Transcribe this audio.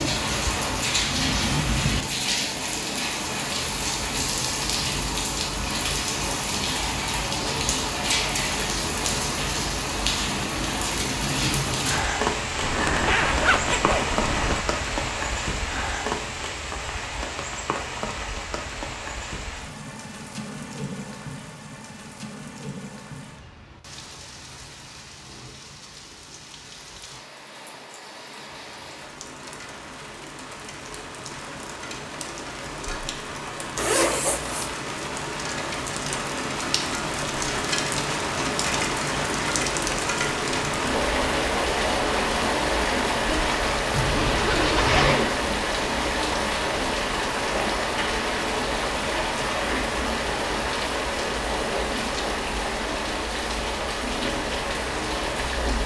(no speech)